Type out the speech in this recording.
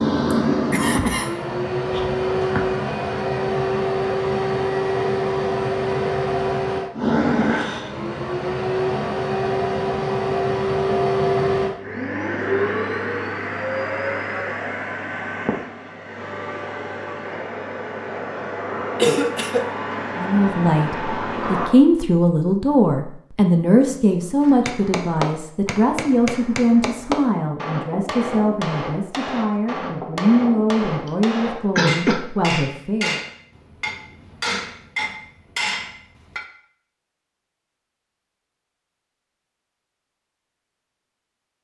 Of light. It came through a little door, and the nurse gave so much good advice that Graciosa began to smile and dressed herself in her best attire, a green robe embroidered with gold, while her fair